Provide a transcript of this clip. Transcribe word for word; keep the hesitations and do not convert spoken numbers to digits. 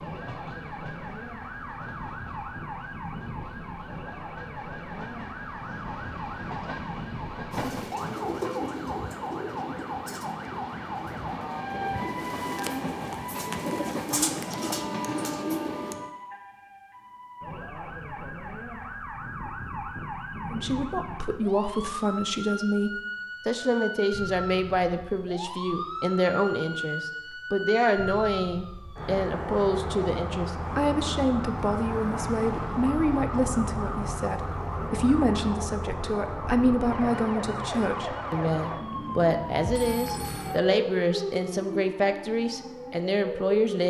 She would not put you off with fun as she does me. Such limitations are made by the privileged few in their own interest, but they are annoying and opposed to the interest. I am ashamed to bother you in this way, but Mary might listen to what you said. If you mentioned the subject to her, I mean about my going to the church. Amen. But as it is, the laborers in some great factories and their employers live